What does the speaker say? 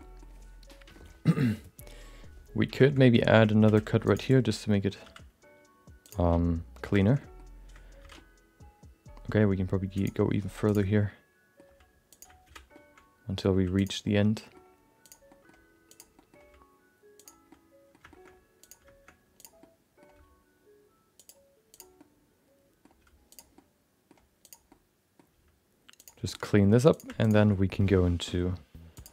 We could maybe add another cut right here just to make it cleaner. Okay, we can probably go even further here until we reach the end. Just clean this up and then we can go into